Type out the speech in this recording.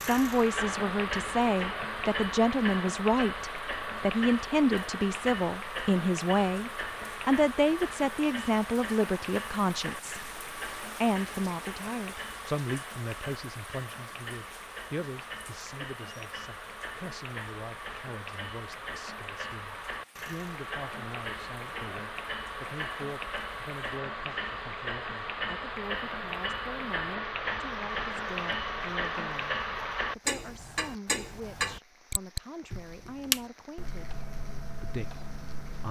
Some voices were heard to say that the gentleman was right, that he intended to be civil in his way, and that they would set the example of liberty of conscience. And the mob retired. Some leaped from their places and plunged into the wood. The others were sabred as they sat, cursing them the like cowards in a voice that was scarce human. Beyond the half an hour of silent prayer, there came forth upon a broad path the battle opened. At the door he paused for a moment to wipe his damp hair down. But there are some with which, on the contrary, I am not acquainted. Dick,